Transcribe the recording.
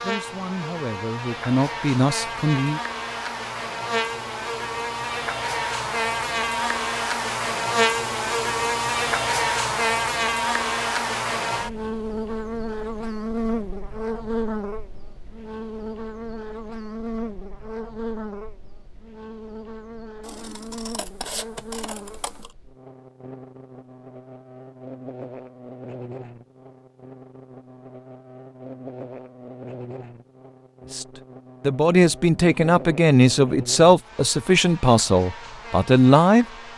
There's one, however, who cannot be thus convinced. The body has been taken up again is of itself a sufficient puzzle, but alive